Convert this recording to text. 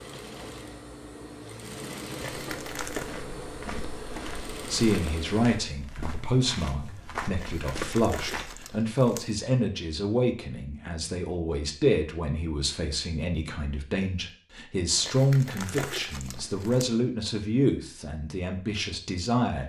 Seeing his writing and postmark, Nekhludoff flushed and felt his energies awakening, as they always did when he was facing any kind of danger. His strong convictions, the resoluteness of youth, and the ambitious desire